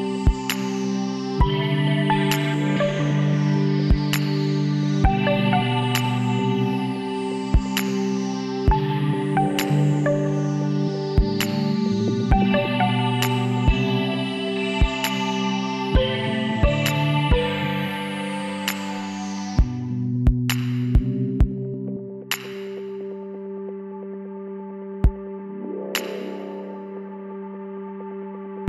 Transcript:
(no speech)